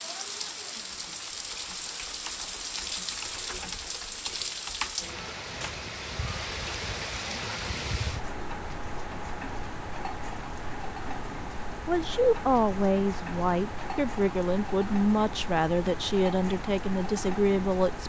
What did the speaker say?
Was you always white?" Your Briggerland would much rather that she had undertaken the disagreeable